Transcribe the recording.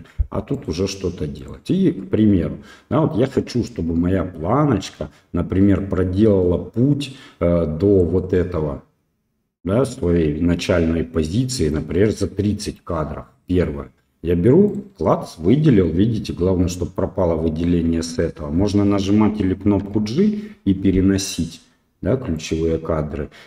а тут уже что-то делать. И, к примеру, да, вот я хочу, чтобы моя планочка, например, проделала путь до вот этого, да, своей начальной позиции, например, за 30 кадров. Первое. Я беру, класс, выделил, видите, главное, чтобы пропало выделение с этого. Можно нажимать или кнопку G и переносить, да, ключевые кадры,